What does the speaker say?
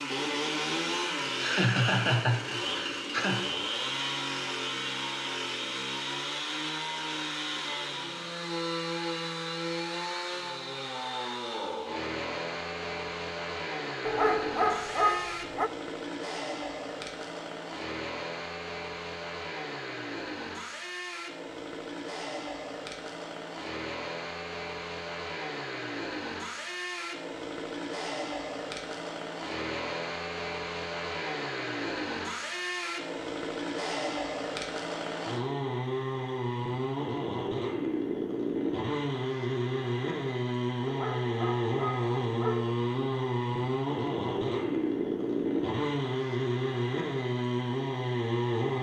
(no speech)